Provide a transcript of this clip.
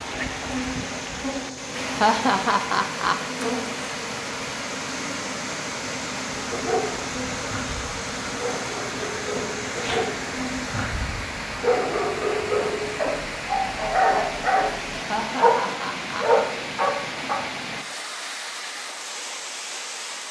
(no speech)